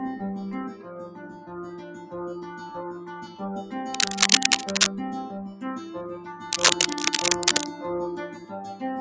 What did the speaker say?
(no speech)